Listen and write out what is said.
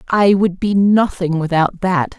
I would be nothing without that.